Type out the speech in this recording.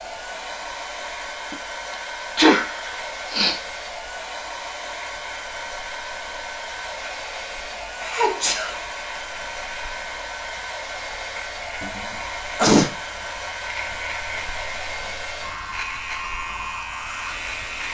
(no speech)